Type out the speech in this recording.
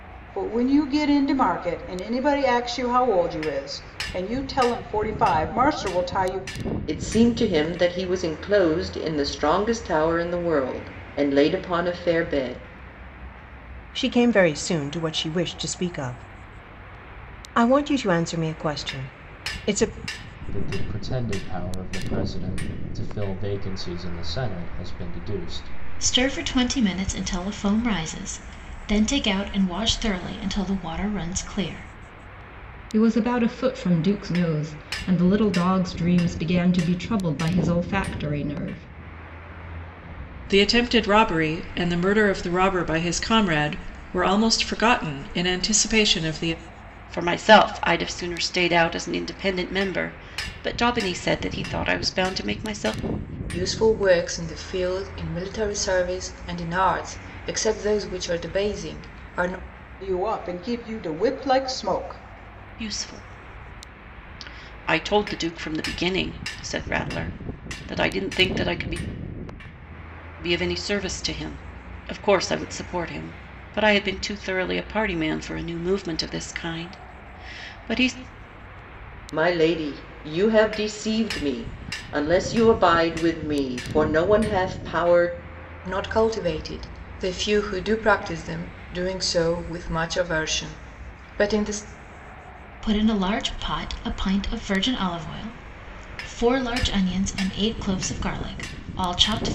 But when you get into market and anybody asks you how old you is, and you tell them 45, Marcia will tell you. It seemed to him that he was enclosed in the strongest tower in the world, and laid upon a fair bed. She came very soon to what she wished to speak of. I want you to answer me a question. It's a... The pretended power of the President to fill vacancies in the Senate has been deduced. Stir for 20 minutes until the foam rises. Then take out and wash thoroughly until the water runs clear. He was about a foot from Duke's nose, and the little dog's dreams began to be troubled by his olfactory nerve. The attempted robbery and the murder of the robber by his comrade were almost forgotten in anticipation of the... For myself, I'd have sooner stayed out as an independent member, but Daubeny said that he thought I was bound to make myself... Useful works in the field, in military service, and in arts, except those which are debasing, are not... you up and give you the whip like smoke. Useful. I told the Duke from the beginning, said Rattler, that I didn't think that I could be of any service to him. Of course I would support him, but I had been too thoroughly a party man for a new movement of this kind. But he's... My lady, you have deceived me, unless you abide with me, for no one hath power... Not cultivated, the few who do practice them, doing so with much aversion. But in this... Put in a large pot a pint of virgin olive oil, 4 large onions and 8 cloves of garlic, all chopped